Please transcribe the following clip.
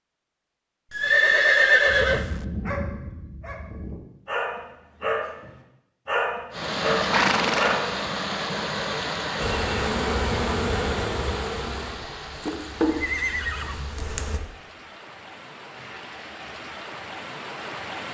(no speech)